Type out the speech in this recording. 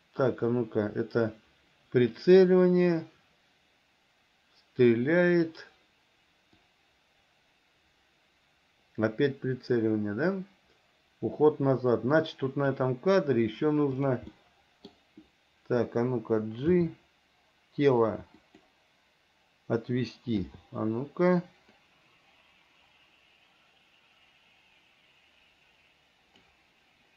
Так, а ну-ка, это прицеливание. Стреляет. Опять прицеливание, да? Уход назад. Значит, тут на этом кадре еще нужно... Так, а ну-ка, G. Тело отвести. А ну-ка.